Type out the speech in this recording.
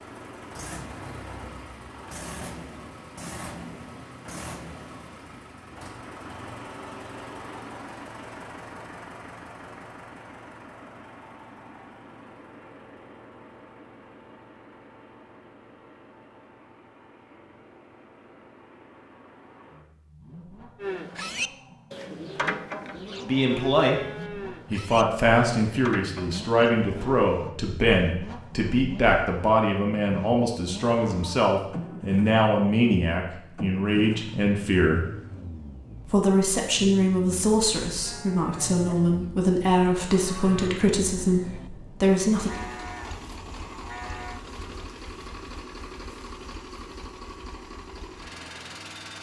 Being polite. He fought fast and furiously, striving to throw, to bend, to beat back the body of a man almost as strong as himself, and now a maniac in rage and fear. For the reception room of a sorceress, remarked Sir Norman, with an air of disappointed criticism, there is nothing.